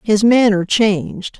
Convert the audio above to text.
His manner changed.